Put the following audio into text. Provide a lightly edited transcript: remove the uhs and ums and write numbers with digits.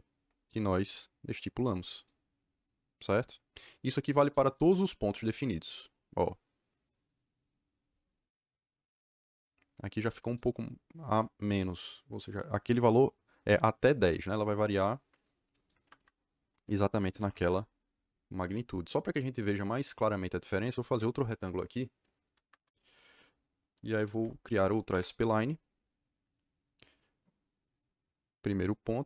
que nós estipulamos, certo? Isso aqui vale para todos os pontos definidos. Ó. Aqui já ficou um pouco a menos, ou seja, aquele valor é até 10, né? Ela vai variar exatamente naquela magnitude. Só para que a gente veja mais claramente a diferença, eu vou fazer outro retângulo aqui. E aí vou criar outra spline. Primeiro ponto.